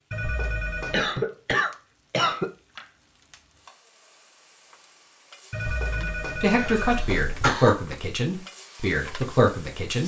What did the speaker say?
To Hector Cutbeard, clerk of the kitchen. Beard, the clerk of the kitchen.